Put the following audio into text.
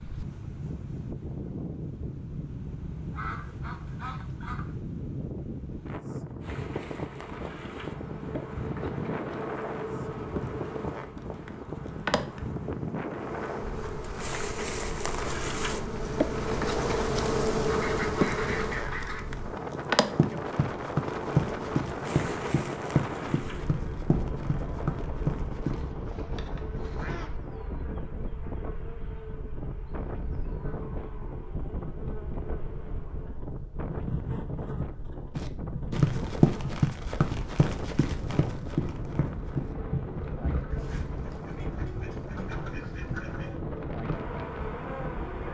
(no speech)